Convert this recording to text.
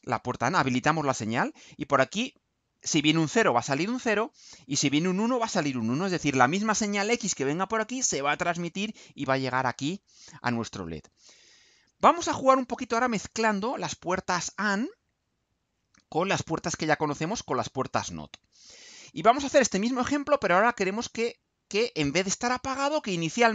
la puerta AND, habilitamos la señal y por aquí, si viene un 0 va a salir un 0 y si viene un 1 va a salir un 1. Es decir, la misma señal X que venga por aquí se va a transmitir y va a llegar aquí a nuestro LED. Vamos a jugar un poquito ahora mezclando las puertas AND con las puertas que ya conocemos, con las puertas NOT. Y vamos a hacer este mismo ejemplo, pero ahora queremos que en vez de estar apagado, que inicialmente